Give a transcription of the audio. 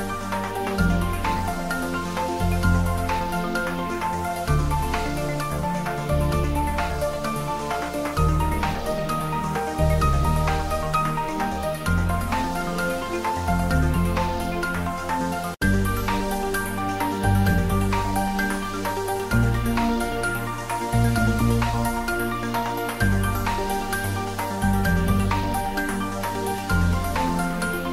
(no speech)